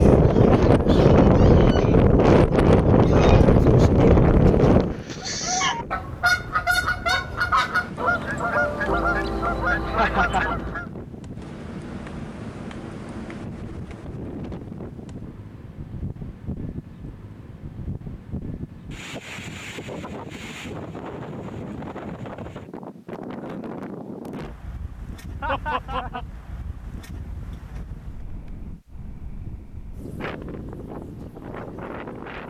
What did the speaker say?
(no speech)